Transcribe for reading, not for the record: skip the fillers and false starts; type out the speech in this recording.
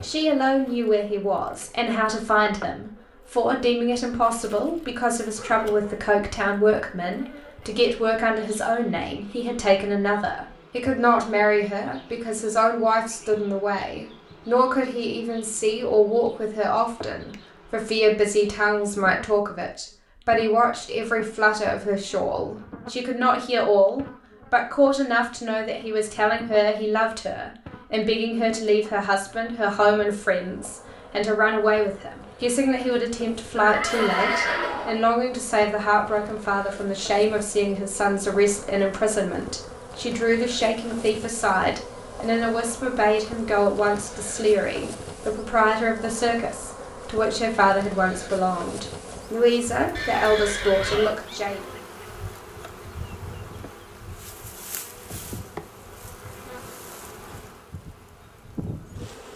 She alone knew where he was and how to find him, for, deeming it impossible, because of his trouble with the Coketown workmen, to get work under his own name, he had taken another. He could not marry her, because his own wife stood in the way, nor could he even see or walk with her often, for fear busy tongues might talk of it. But he watched every flutter of her shawl. She could not hear all, but caught enough to know that he was telling her he loved her, and begging her to leave her husband, her home and friends, and to run away with him. Guessing that he would attempt to fly it too late, and longing to save the heartbroken father from the shame of seeing his son's arrest and imprisonment, she drew the shaking thief aside, and in a whisper bade him go at once to Sleary, the proprietor of the circus, to which her father had once belonged. Louisa, the eldest daughter, looked jaded.